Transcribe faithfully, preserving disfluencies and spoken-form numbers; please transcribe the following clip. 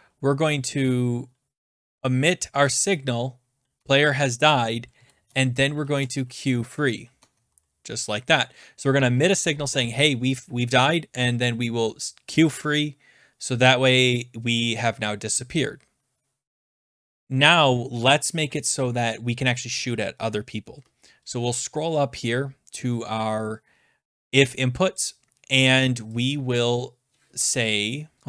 we're going to emit our signal, player has died, and then we're going to queue free, just like that. So we're going to emit a signal saying, hey, we've, we've died, and then we will queue free. So that way we have now disappeared. Now let's make it so that we can actually shoot at other people. So we'll scroll up here to our if inputs, and we will say,